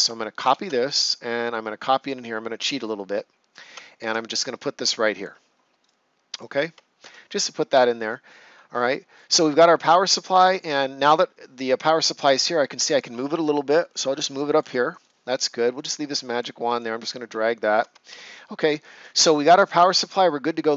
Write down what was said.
So I'm going to copy this, and I'm going to copy it in here. I'm going to cheat a little bit, and I'm just going to put this right here. Okay, just to put that in there. All right, so we've got our power supply, and now that the power supply is here, I can see I can move it a little bit. So I'll just move it up here. That's good. We'll just leave this magic wand there. I'm just going to drag that. Okay, so we got our power supply. We're good to go.